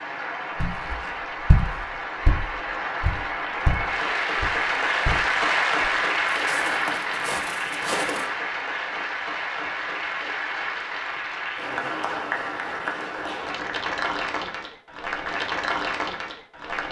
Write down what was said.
(no speech)